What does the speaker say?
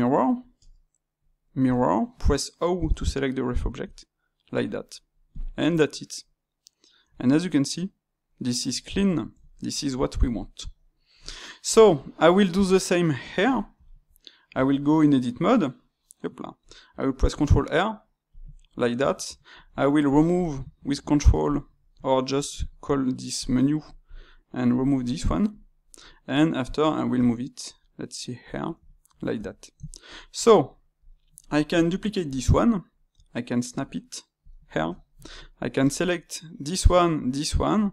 mirror, press O to select the ref object, like that. And that's it. And as you can see, this is clean, this is what we want. So, I will do the same here. I will go in edit mode, I will press Ctrl R, like that. I will remove with Ctrl, or just call this menu, and remove this one. And after I will move it, let's see here, like that. So, I can duplicate this one, I can snap it here, I can select this one,